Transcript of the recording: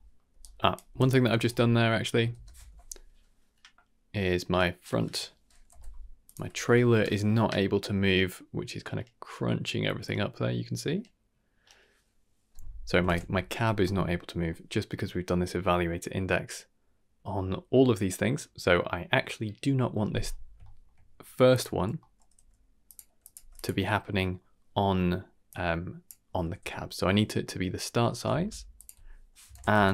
One thing that I've just done there actually is my trailer is not able to move, which is kind of crunching everything up there, you can see. So my cab is not able to move just because we've done this evaluator index on all of these things. So I actually do not want this first one to be happening on the cab. So I need it to be the start size and